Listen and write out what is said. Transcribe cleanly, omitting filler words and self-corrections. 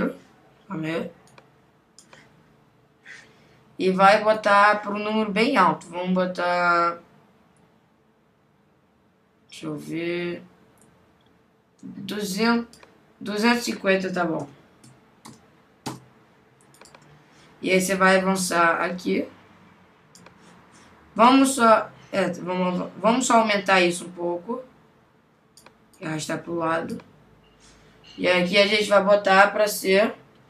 A ver. E vai botar para um número bem alto. Vamos botar... Deixa eu ver... 250 tá bom. E aí você vai avançar aqui. Vamos só aumentar isso um pouco. E arrastar pro lado. E aqui a gente vai botar para ser